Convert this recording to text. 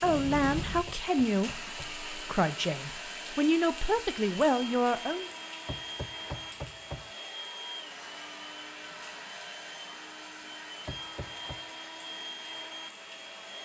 "Oh, Lamb, how can you?" cried Jane, "when you know perfectly well you're only—"